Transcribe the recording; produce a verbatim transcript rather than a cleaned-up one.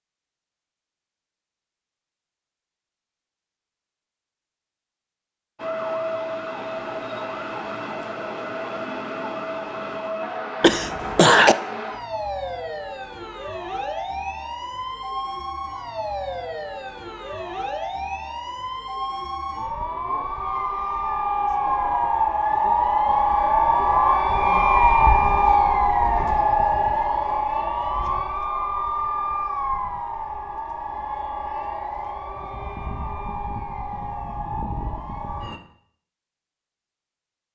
(no speech)